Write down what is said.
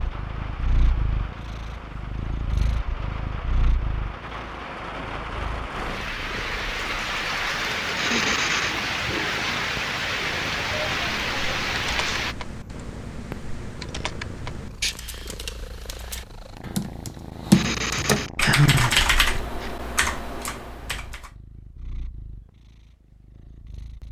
(no speech)